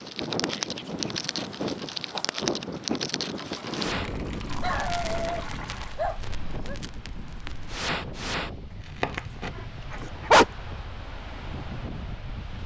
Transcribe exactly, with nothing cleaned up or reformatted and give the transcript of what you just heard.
(no speech)